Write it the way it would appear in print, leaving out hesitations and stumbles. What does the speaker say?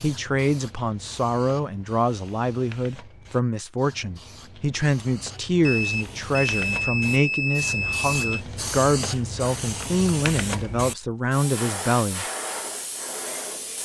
He trades upon sorrow and draws a livelihood from misfortune. He transmutes tears into treasure, and from nakedness and hunger garbs himself in clean linen and develops the round of his belly.